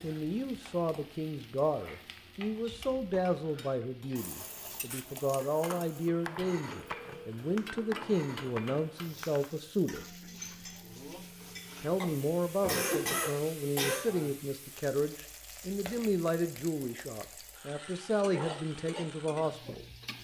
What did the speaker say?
When the youth saw the king's daughter, he was so dazzled by her beauty that he forgot all idea of danger and went to the king to announce himself a suitor. "Tell me more about it," said the colonel when he was sitting with Mr. Ketteridge in the dimly lighted jewelry shop after Sally had been taken to the hospital.